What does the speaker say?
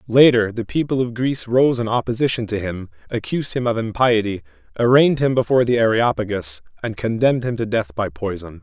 Later, the people of Greece rose in opposition to him, accused him of impiety, arraigned him before the Areopagus, and condemned him to death by poison.